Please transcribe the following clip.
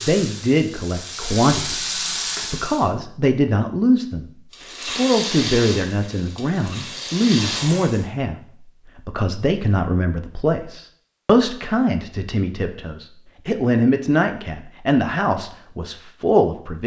They did collect quantities because they did not lose them. Squirrels who bury their nuts in the ground lose more than half because they cannot remember the place. Most kind to Timmy Tiptoes, it lent him its nightcap, and the house was full of provisions.